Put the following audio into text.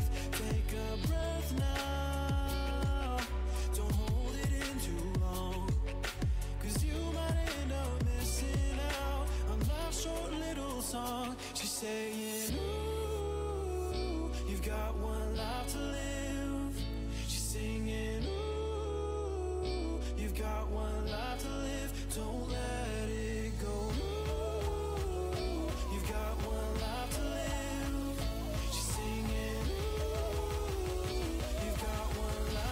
Take a breath now, don't hold it in too long, 'cause you might end up missing out on life's short little song. She's saying, ooh, you've got one life to live. She's singing, ooh, you've got one life to live. Don't let it go. Ooh, you've got one life to live. She's singing, ooh, you've got one life.